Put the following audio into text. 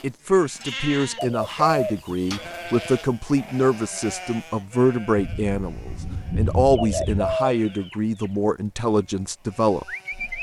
It first appears in a high degree with the complete nervous system of vertebrate animals, and always in a higher degree the more intelligence developed.